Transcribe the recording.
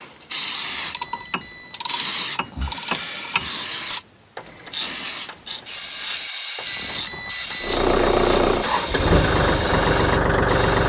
(no speech)